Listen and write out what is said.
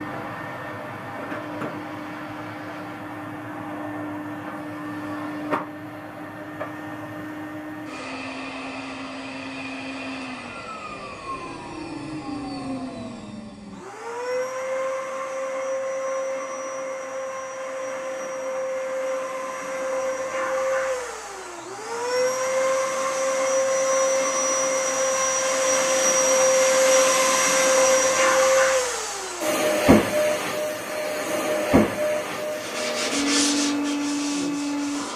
(no speech)